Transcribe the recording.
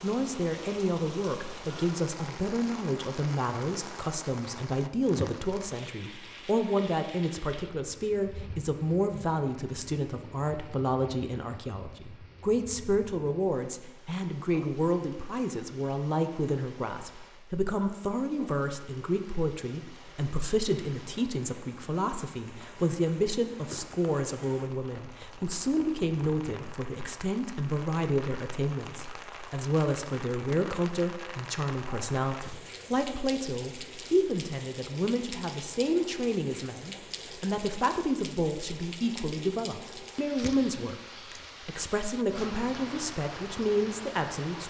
nor is there any other work that gives us a better knowledge of the manners, customs, and ideals of the 12th century, or one that, in its particular sphere, is of more value to the student of art, philology, and archaeology. Great spiritual rewards and great worldly prizes were alike within her grasp. To become thoroughly versed in Greek poetry and proficient in the teachings of Greek philosophy was the ambition of scores of Roman women, who soon became noted for the extent and variety of their attainments, as well as for their rare culture and charming personality. Like Plato, he contended that women should have the same training as men, and that the faculties of both should be equally developed. Mere women's work, expressing the comparative respect which means the absolute